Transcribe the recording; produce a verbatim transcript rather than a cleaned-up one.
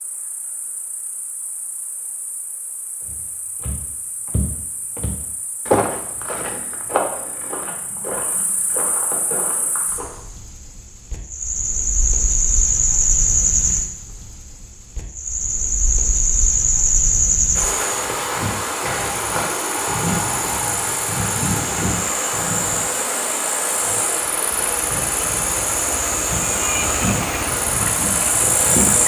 (no speech)